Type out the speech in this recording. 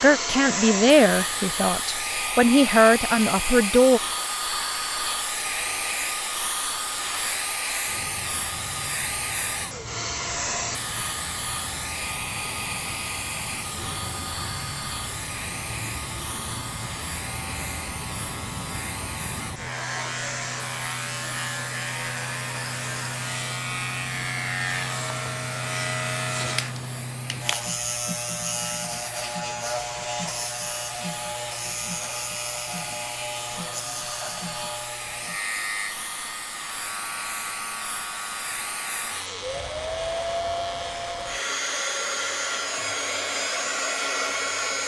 Gert can't be there, he thought, when he heard an upper door.